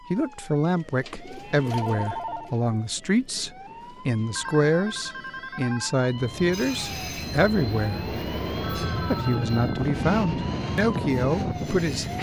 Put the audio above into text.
He looked for Lampwick everywhere, along the streets, in the squares, inside the theaters, everywhere. But he was not to be found. Pinocchio put his